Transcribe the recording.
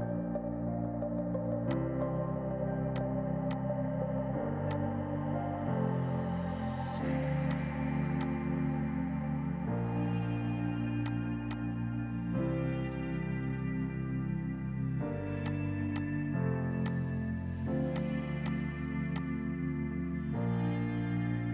(no speech)